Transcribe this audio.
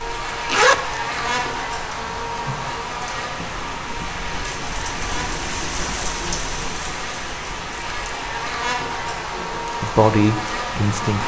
Body instinct